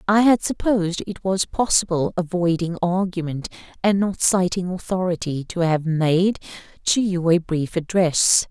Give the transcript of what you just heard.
I had supposed it was possible, avoiding argument and not citing authority, to have made to you a brief address,